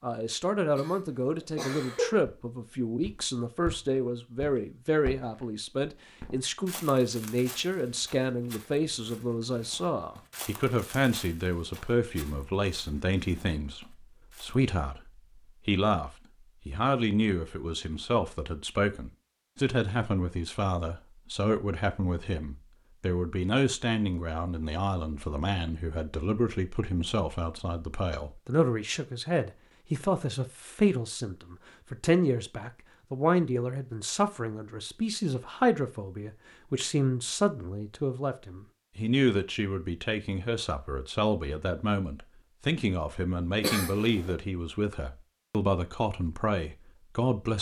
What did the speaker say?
I started out a month ago to take a little trip of a few weeks, and the first day was very, very happily spent in scrutinizing nature and scanning the faces of those I saw. He could have fancied there was a perfume of lace and dainty things. Sweetheart. He laughed. He hardly knew if it was himself that had spoken. As it had happened with his father, so it would happen with him. There would be no standing ground in the island for the man who had deliberately put himself outside the pale. The notary shook his head. He felt this a fatal symptom, for 10 years back the wine dealer had been suffering under a species of hydrophobia which seemed suddenly to have left him. He knew that she would be taking her supper at Selby at that moment, thinking of him and making believe that he was with her. By the cot and pray, God bless